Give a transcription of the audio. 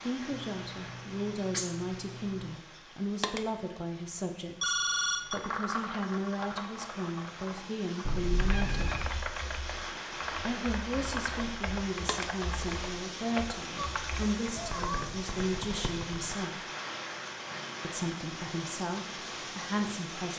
King Kojata ruled over a mighty kingdom and was beloved by his subjects, but because he had no heir to his crown, both he and the queen were murdered. I hear voices speak behind the Simhaasana of a third time, and this time it was the magician himself. It's something for himself, a handsome present.